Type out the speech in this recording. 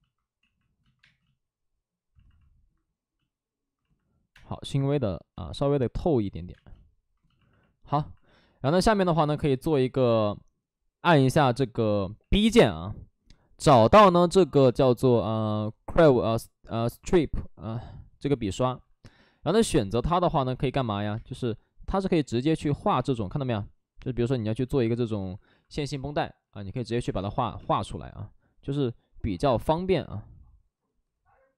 好，轻微的稍微的透一点点。好，然后呢，下面的话呢，可以做一个按一下这个 B 键啊，找到呢这个叫做Crave Strip 这个笔刷，然后呢选择它的话呢，可以干嘛呀？就是它是可以直接去画这种，看到没有？就比如说你要去做一个这种线性绷带啊，你可以直接去把它画出来啊，就是比较方便啊。